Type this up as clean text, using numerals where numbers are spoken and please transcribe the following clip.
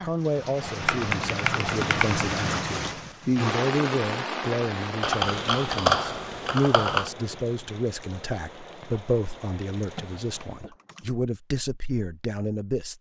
Conway also threw himself into a defensive attitude, being very aware, glaring at each other motionless. Neither of us disposed to risk an attack, but both on the alert to resist one. You would have disappeared down an abyss